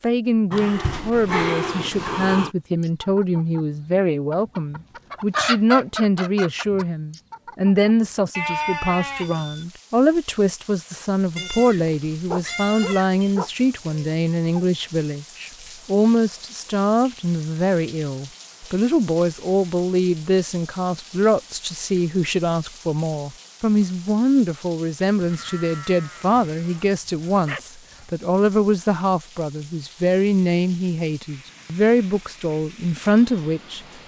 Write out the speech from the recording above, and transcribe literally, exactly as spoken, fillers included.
Fagin grinned horribly as he shook hands with him and told him he was very welcome, which did not tend to reassure him. And then the sausages were passed around. Oliver Twist was the son of a poor lady who was found lying in the street one day in an English village, almost starved and very ill. The little boys all believed this and cast lots to see who should ask for more. From his wonderful resemblance to their dead father, he guessed at once that Oliver was the half-brother whose very name he hated, the very bookstall in front of which